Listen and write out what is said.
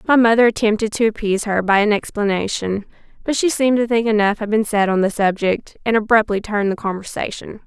My mother attempted to appease her by an explanation, but she seemed to think enough had been said on the subject and abruptly turned the conversation.